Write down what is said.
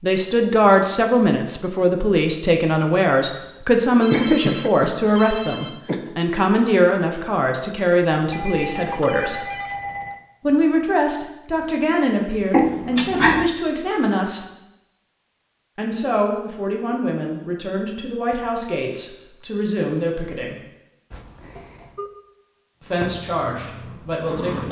They stood guard several minutes before the police, taken unawares, could summon sufficient force to arrest them and commandeer enough cars to carry them to police headquarters. When we were dressed, Dr. Gannon appeared and said he wished to examine us. And so the 41 women returned to the White House gates to resume their picketing. Offense charged, but will take the